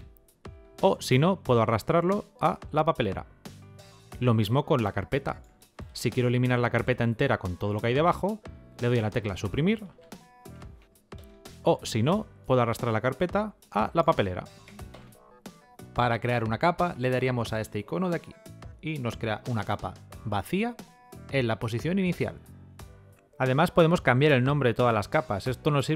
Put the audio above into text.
O si no, puedo arrastrarlo a la papelera. Lo mismo con la carpeta. Si quiero eliminar la carpeta entera con todo lo que hay debajo, le doy a la tecla suprimir. O si no, puedo arrastrar la carpeta a la papelera. Para crear una capa, le daríamos a este icono de aquí y nos crea una capa vacía en la posición inicial. Además, podemos cambiar el nombre de todas las capas. Esto nos sirve